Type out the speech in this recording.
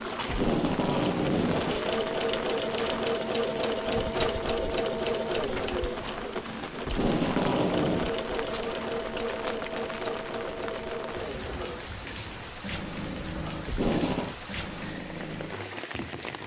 (no speech)